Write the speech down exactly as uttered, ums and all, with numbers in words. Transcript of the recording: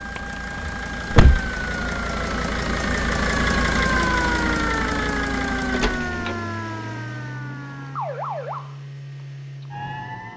(no speech)